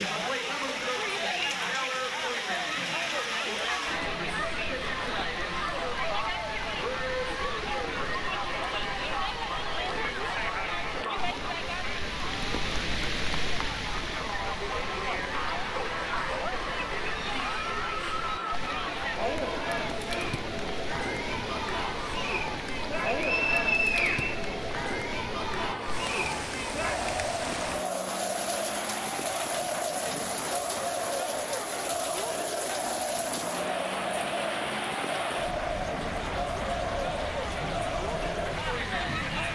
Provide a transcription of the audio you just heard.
(no speech)